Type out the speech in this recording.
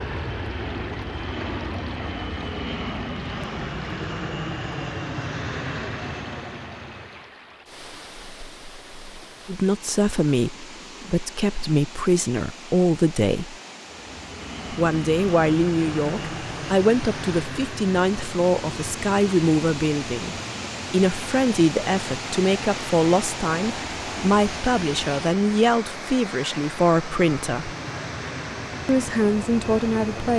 Did not suffer me, but kept me prisoner all the day. One day, while in New York, I went up to the 59th floor of a Sky Remover building. In a frenzied effort to make up for lost time, my publisher then yelled feverishly for a printer. His hands and told him how to play.